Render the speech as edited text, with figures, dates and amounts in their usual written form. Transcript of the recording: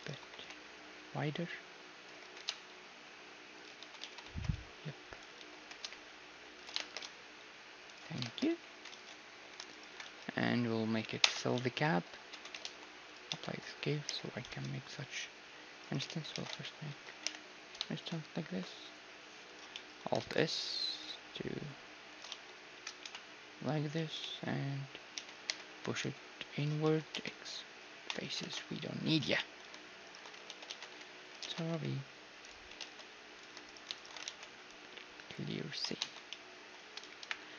bit wider. Yep. Thank you. And we'll make it fill the gap. Apply escape so I can make such instance. We'll first make instance like this. Alt S to like this and push it inward. X spaces we don't need yet. Sorry. Clear C.